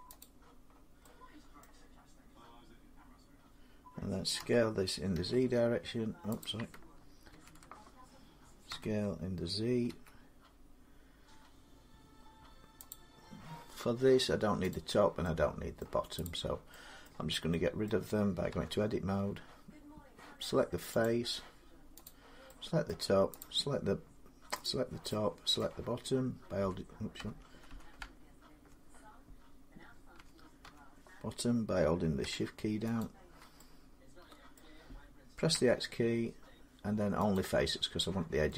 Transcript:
And then scale this in the Z direction. Oh, sorry. Scale in the Z. For this, I don't need the top and I don't need the bottom, so I'm just going to get rid of them by going to edit mode. Select the face. Select the top. Select the top. Select the bottom. Bottom by holding the Shift key down. Press the X key and then only faces because I want the edges.